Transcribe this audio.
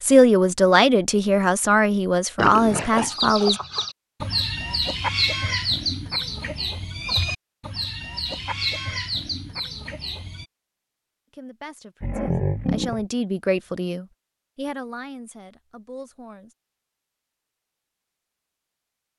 Celia was delighted to hear how sorry he was for all his past follies. Make him the best of princes. I shall indeed be grateful to you. He had a lion's head, a bull's horns,